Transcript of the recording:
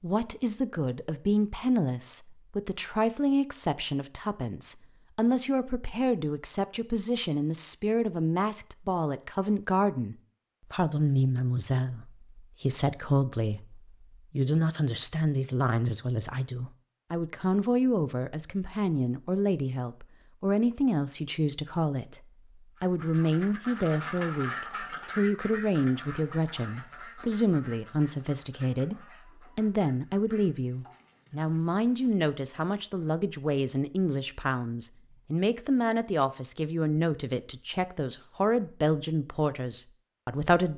What is the good of being penniless, with the trifling exception of 2d, unless you are prepared to accept your position in the spirit of a masked ball at Covent Garden? "Pardon me, mademoiselle," he said coldly. "You do not understand these lines as well as I do." "I would convoy you over as companion or lady help, or anything else you choose to call it. I would remain with you there for a week, till you could arrange with your Gretchen, presumably unsophisticated, and then I would leave you. Now mind you notice how much the luggage weighs in English pounds, and make the man at the office give you a note of it to check those horrid Belgian porters. But without a